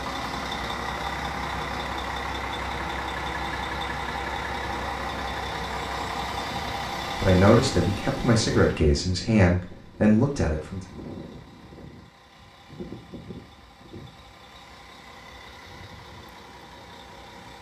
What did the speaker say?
But I noticed that he kept my cigarette case in his hand and looked at it from